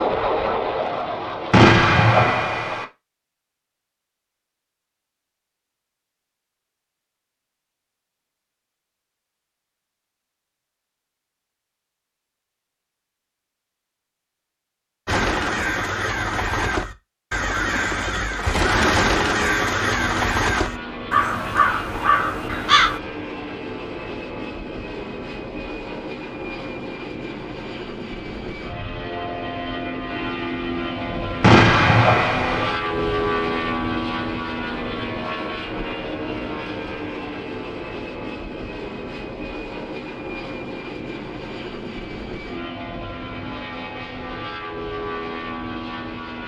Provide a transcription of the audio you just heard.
(no speech)